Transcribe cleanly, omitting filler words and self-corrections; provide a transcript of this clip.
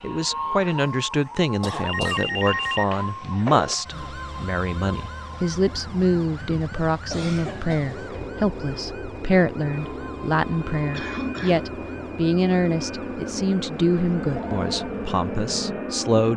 It was quite an understood thing in the family that Lord Fawn must marry money. His lips moved in a paroxysm of prayer, helpless, parrot-learned, Latin prayer. Yet, being in earnest, it seemed to do him good. He was pompous, slow